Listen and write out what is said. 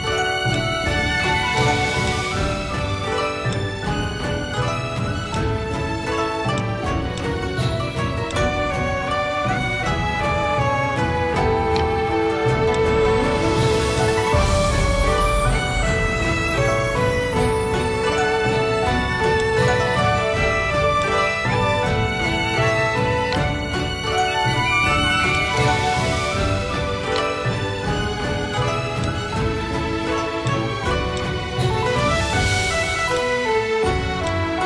(no speech)